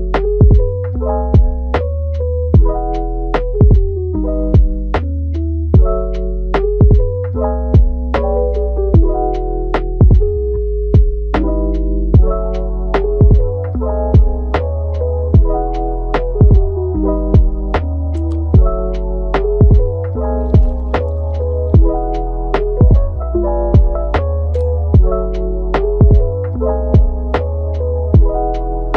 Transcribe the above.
(no speech)